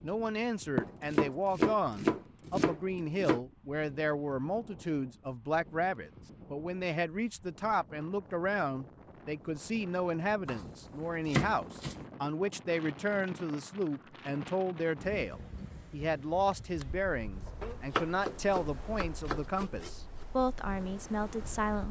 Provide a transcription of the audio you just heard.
No one answered, and they walked on, up a green hill, where there were multitudes of black rabbits. But when they had reached the top and looked around, they could see no inhabitants, nor any house, on which they returned to the sloop and told their tale. He had lost his bearings, and could not tell the points of the compass. Both armies melted silently